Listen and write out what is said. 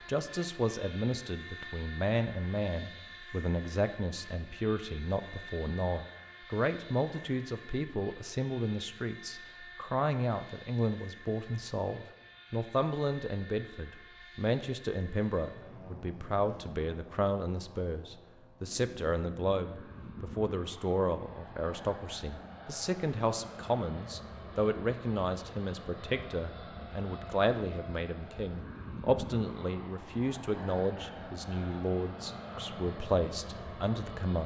Justice was administered between man and man, with an exactness and purity not before known. Great multitudes of people assembled in the streets, crying out that England was bought and sold. Northumberland and Bedford, Manchester and Pembroke would be proud to bear the crown and the spurs, the sceptre and the globe, before the restorer of aristocracy. The second House of Commons, though it recognised him as protector and would gladly have made him king, obstinately refused to acknowledge his new lords were placed under the command